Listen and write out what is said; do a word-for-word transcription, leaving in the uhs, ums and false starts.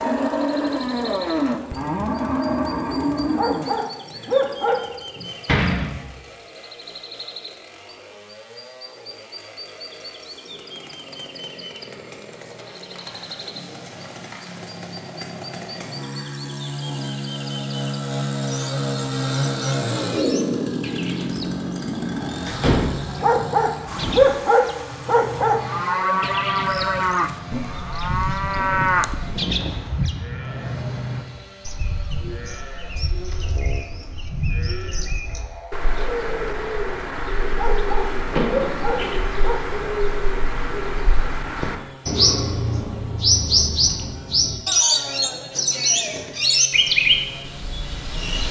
(no speech)